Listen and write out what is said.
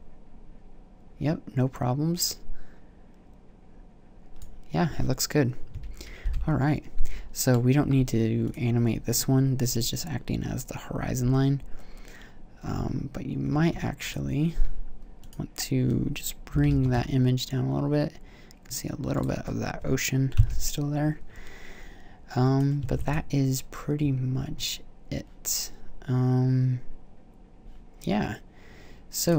Yep, no problems. Yeah, it looks good. Alright, so we don't need to animate this one. This is just acting as the horizon line. But you might actually want to just bring that image down a little bit. You can see a little bit of that ocean still there. But that is pretty much it. Yeah. So